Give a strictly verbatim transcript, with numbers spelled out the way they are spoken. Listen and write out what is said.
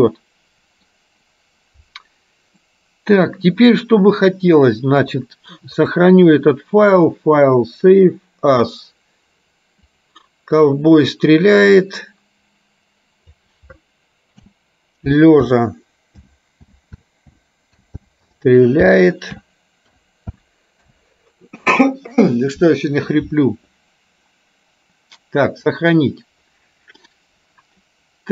Вот. Так, теперь что бы хотелось, значит, сохраню этот файл, файл save as. Ковбой стреляет. Лежа стреляет. Да что я сегодня хриплю. Так, сохранить.